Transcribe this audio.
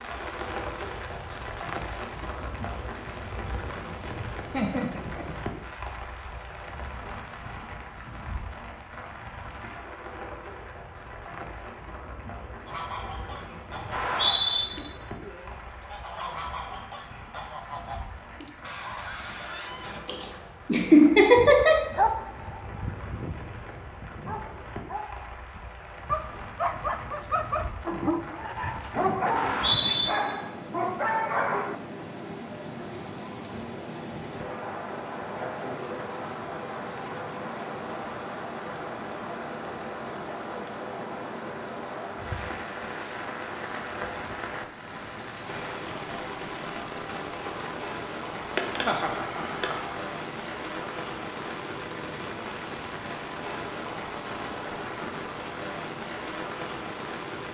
(no speech)